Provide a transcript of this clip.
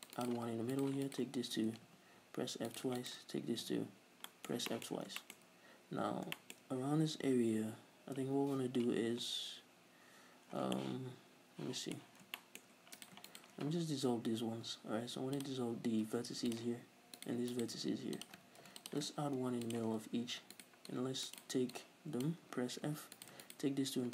add one in the middle here, take this to press F twice, take this to press F twice. Now around this area, I think what we're going to do is let me see, let me just dissolve these ones. Alright, so I'm going to dissolve the vertices here and these vertices here. Let's add one in the middle of each, and let's take them, press F, take this to